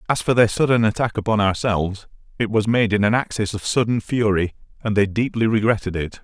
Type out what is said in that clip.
As for their sudden attack upon ourselves, it was made in an access of sudden fury, and they deeply regretted it.